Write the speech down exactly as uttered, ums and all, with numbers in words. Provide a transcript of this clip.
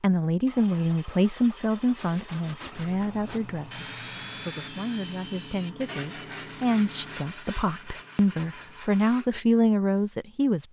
and the ladies-in-waiting placed themselves in front and then spread out their dresses. So the Swineherd got his ten kisses, and she got the pot. For now the feeling arose that he was